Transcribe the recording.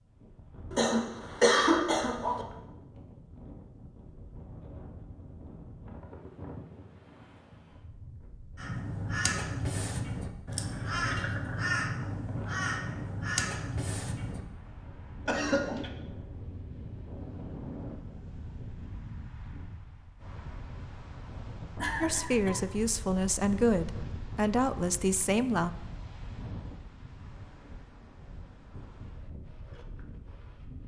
Are spheres of usefulness and good, and doubtless these same lamps